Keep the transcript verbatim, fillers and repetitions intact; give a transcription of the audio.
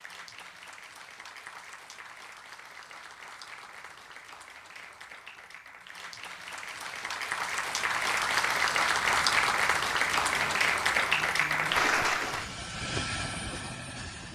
(no speech)